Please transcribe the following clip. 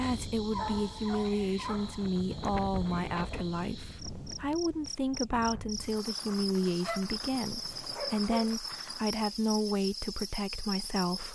As it would be a humiliation to me all my afterlife. I wouldn't think about until the humiliation began, and then I'd have no way to protect myself.